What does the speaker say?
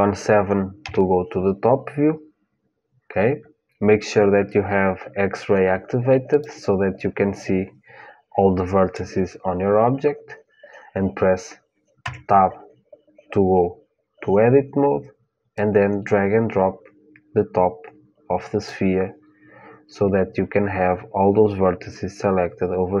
on 7 to go to the top view. Okay, make sure that you have X-ray activated so that you can see all the vertices on your object, and press Tab to go to edit mode, and then drag and drop the top of the sphere so that you can have all those vertices selected over